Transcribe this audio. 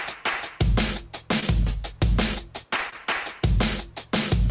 (no speech)